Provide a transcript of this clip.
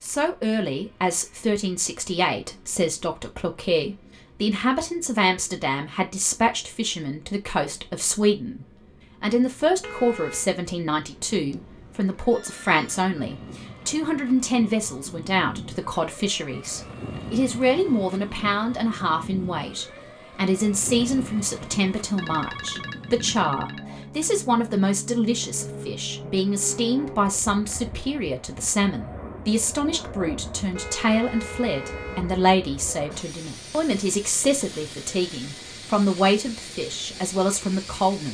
So early as 1368, says Dr. Cloquet, the inhabitants of Amsterdam had dispatched fishermen to the coast of Sweden, and in the first quarter of 1792, from the ports of France only, 210 vessels went out to the cod fisheries. It is rarely more than 1.5 pounds in weight, and is in season from September till March. The char. This is one of the most delicious of fish, being esteemed by some superior to the salmon. The astonished brute turned tail and fled, and the lady saved her dinner. Employment is excessively fatiguing, from the weight of the fish as well as from the coldness